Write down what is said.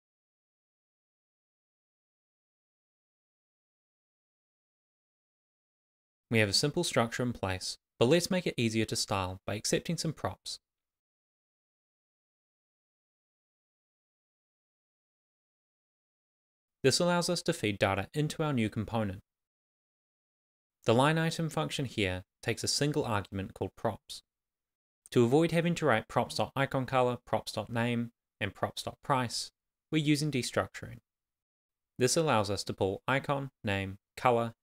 We have a simple structure in place, but let's make it easier to style by accepting some props. This allows us to feed data into our new component. The line item function here takes a single argument called props. To avoid having to write props.iconcolor, props.name, and props.price, we're using destructuring. This allows us to pull icon, name, color,